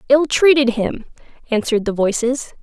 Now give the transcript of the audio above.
"Ill-treated him," answered the voices.